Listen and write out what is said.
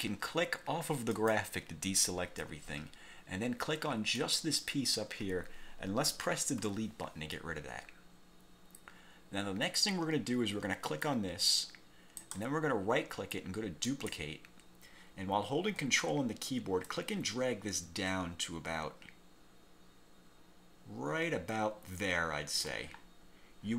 can click off of the graphic to deselect everything, and then click on just this piece up here, and let's press the delete button to get rid of that. Now the next thing we're going to do is we're going to click on this, and then we're going to right click it and go to duplicate, and while holding Control on the keyboard, click and drag this down to about right about there, I'd say. You